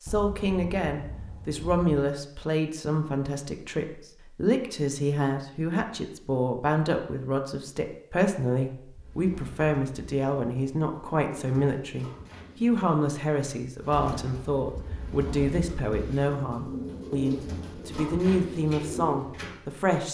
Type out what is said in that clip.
Soul King again, this Romulus played some fantastic tricks. Lictors he had, who hatchets bore, bound up with rods of stick. Personally, we prefer Mr. DL when he's not quite so military. Few harmless heresies of art and thought would do this poet no harm. To be the new theme of song, the fresh,